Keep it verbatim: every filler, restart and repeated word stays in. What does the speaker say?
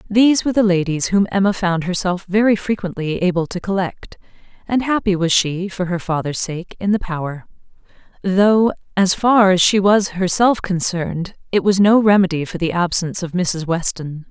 These were the ladies whom Emma found herself very frequently able to collect, and happy was she, for her father's sake, in the power. Though, as far as she was herself concerned, it was no remedy for the absence of Missus Weston.